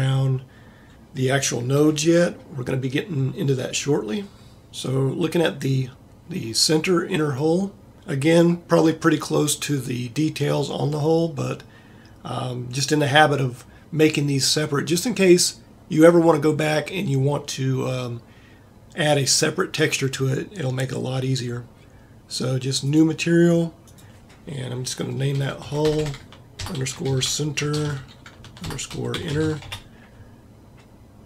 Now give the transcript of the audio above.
around the actual nodes yet. We're going to be getting into that shortly. So looking at the center inner hole, again, probably pretty close to the details on the hole, but just in the habit of making these separate, just in case you ever want to go back and you want to add a separate texture to it. It'll make it a lot easier. So just new material, and I'm just going to name that hull _center _inner.